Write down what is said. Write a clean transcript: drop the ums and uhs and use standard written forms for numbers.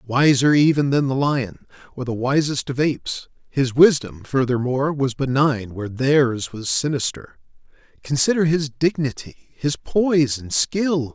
wiser even than the lion, or the wisest of apes. His wisdom, furthermore, was benign where theirs was sinister. Consider his dignity, his poise and skill,